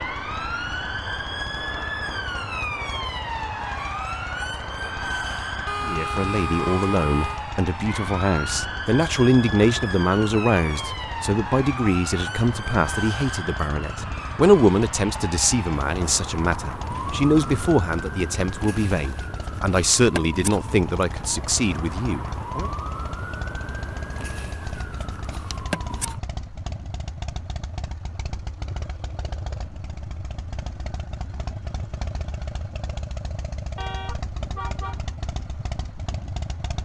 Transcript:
For a lady all alone, and a beautiful house. The natural indignation of the man was aroused, so that by degrees it had come to pass that he hated the baronet. When a woman attempts to deceive a man in such a matter, she knows beforehand that the attempt will be vain, and I certainly did not think that I could succeed with you.